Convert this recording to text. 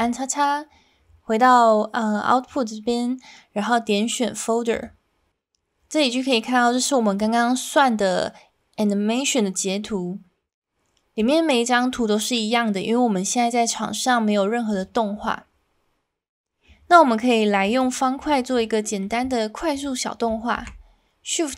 按叉叉，回到Output 这边，然后点选 Folder， 这里就可以看到这是我们刚刚算的 Animation 的截图，里面每一张图都是一样的，因为我们现在在场上没有任何的动画。那我们可以来用方块做一个简单的快速小动画 ，Shift